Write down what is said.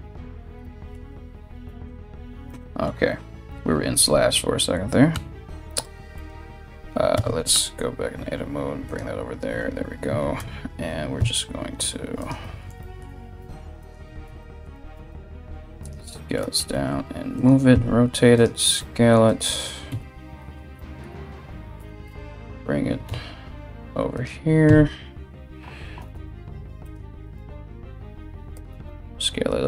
Okay, we were in slash for a second there. Let's go back in edit mode, bring that over there. There we go. And we're just going to scale this down and move it, rotate it, scale it, bring it over here, scale it